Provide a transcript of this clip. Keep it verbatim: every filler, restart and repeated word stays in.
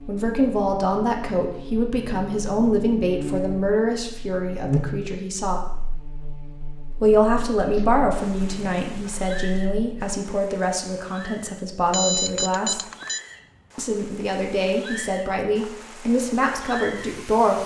When Verkenvall donned that coat, he would become his own living bait for the murderous fury of the creature he sought. "Well, you'll have to let me borrow from you tonight," he said genially as he poured the rest of the contents of his bottle into the glass. "The other day," he said brightly, "and this map's covered door